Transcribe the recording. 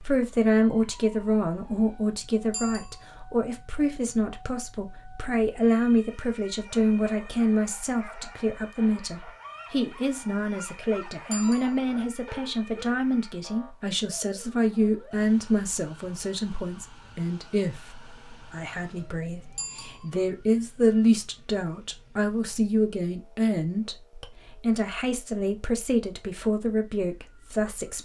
prove that I am altogether wrong or altogether right, or if proof is not possible, pray allow me the privilege of doing what I can myself to clear up the matter. He is known as a collector, and when a man has a passion for diamond getting, I shall satisfy you and myself on certain points, and if, I hardly breathe, there is the least doubt, I will see you again, and I hastily proceeded before the rebuke thus expressed.